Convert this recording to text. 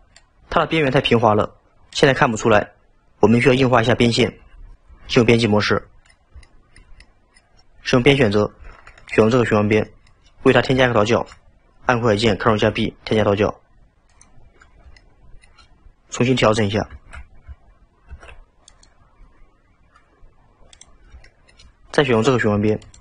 它的边缘太平滑了，现在看不出来，我们需要硬化一下边线。进入编辑模式，使用边选择，选用这个旋转边，为它添加一个倒角，按快键 Ctrl 加 B 添加倒角，重新调整一下。再选用这个旋转边，